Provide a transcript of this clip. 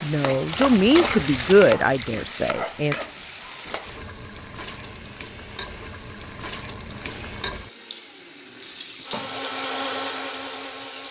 No, you'll mean to be good, I dare say. And